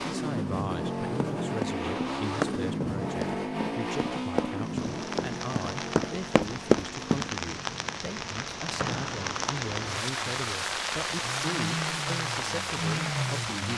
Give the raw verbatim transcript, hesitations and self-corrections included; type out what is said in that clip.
As I advised, Macmillan was resolute in his first project, rejected by council, and I therefore refused to contribute. Statements are startling and well-made, credible, but if true, they are susceptible of being